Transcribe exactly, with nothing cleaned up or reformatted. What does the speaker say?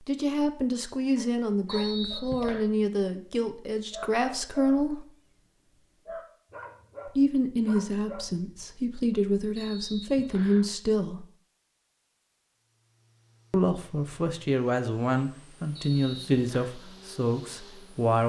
Did you happen to squeeze in on the ground floor in any of the gilt-edged crafts, Colonel? Even in his absence, he pleaded with her to have some faith in him still. The school of her first year was one continual series of shocks, war,